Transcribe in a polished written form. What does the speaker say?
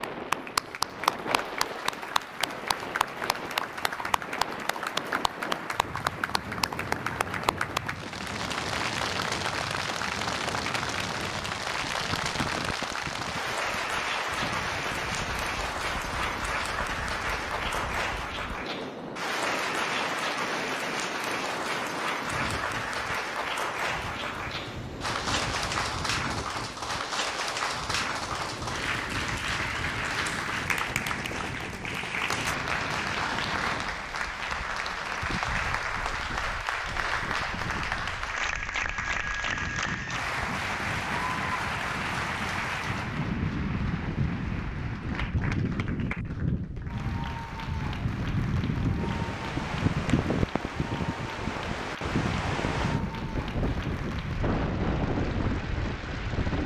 (no speech)